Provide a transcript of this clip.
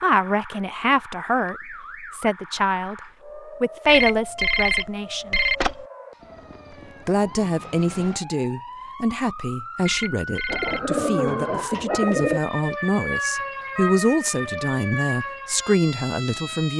"I reckon it have to hurt," said the child, with fatalistic resignation. Glad to have anything to do, and happy, as she read it, to feel that the fidgetings of her Aunt Norris, who was also to dine there, screened her a little from view.